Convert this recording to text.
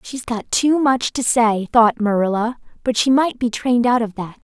She's got too much to say, thought Marilla, but she might be trained out of that.